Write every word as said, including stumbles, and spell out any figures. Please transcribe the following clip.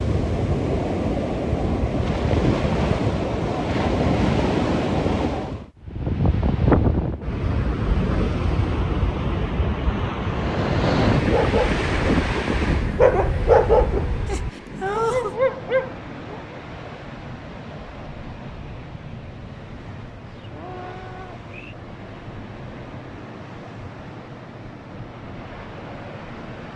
(no speech)